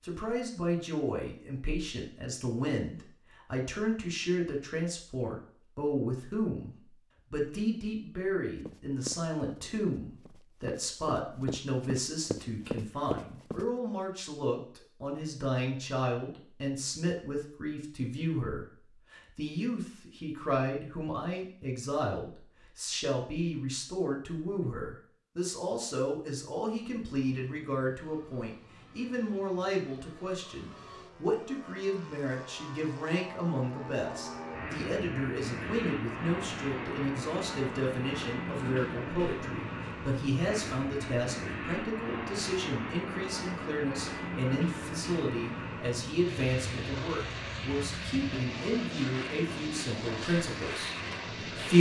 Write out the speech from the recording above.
Surprised by joy, impatient as the wind, I turned to share the transport, oh, with whom? But thee deep buried in the silent tomb, that spot which no vicissitude can find. Earl March looked on his dying child, and smit with grief to view her. The youth, he cried, whom I exiled, shall be restored to woo her. This also is all he can plead in regard to a point even more liable to question. What degree of merit should give rank among the best? The editor is acquainted with no strict and exhaustive definition of lyrical poetry, but he has found the task of practical decision increase in clearness and in facility as he advanced with the work, whilst keeping in view a few simple principles.